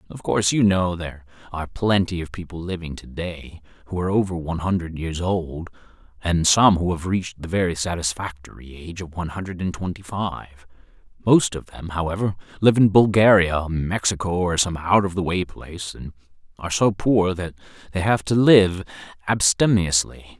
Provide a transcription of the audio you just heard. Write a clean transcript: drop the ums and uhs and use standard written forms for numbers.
Of course, you know there are plenty of people living today who are over 100 years old, and some who have reached the very satisfactory age of 125. Most of them, however, live in Bulgaria, Mexico, or some out-of-the-way place, and are so poor that they have to live abstemiously.